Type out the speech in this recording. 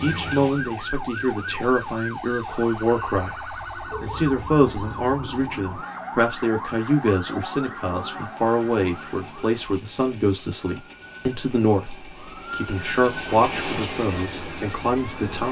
Each moment they expect to hear the terrifying Iroquois war cry, and see their foes within arm's reach of them. Perhaps they are Cayugas or Senecas from far away toward the place where the sun goes to sleep, into the north, keeping sharp watch for their foes, and climbing to the top